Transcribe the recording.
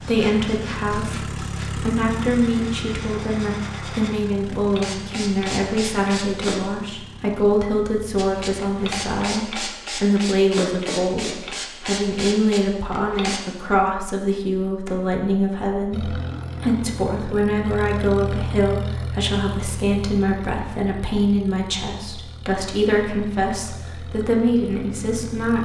They entered the house, and after meat she told them that the maiden Olaf came there every Saturday to wash. A gold-hilted sword was on his side, and the blade was of gold, having inlaid upon it a cross of the hue of the lightning of heaven. Henceforth, whenever I go up a hill, I shall have a scant in my breath and a pain in my chest. Dost either confess that the maiden exists not,